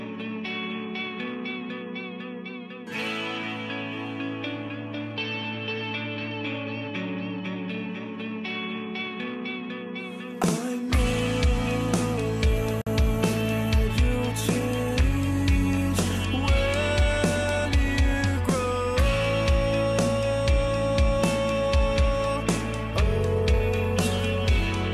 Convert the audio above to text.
(no speech)